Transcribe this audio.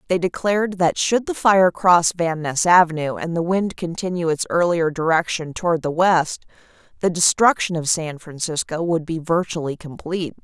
They declared that should the fire cross Van Ness Avenue and the wind continue its earlier direction toward the west, the destruction of San Francisco would be virtually complete.